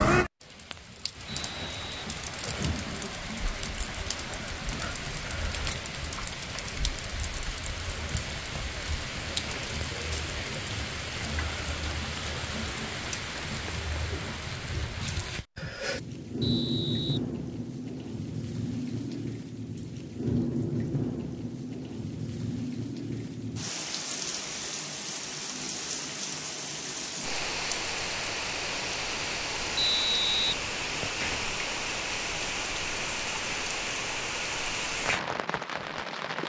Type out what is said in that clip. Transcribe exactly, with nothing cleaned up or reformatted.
(no speech)